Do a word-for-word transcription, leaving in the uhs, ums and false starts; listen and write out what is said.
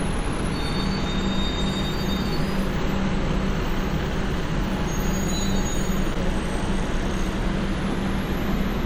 (no speech)